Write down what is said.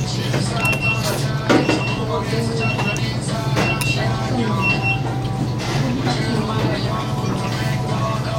(no speech)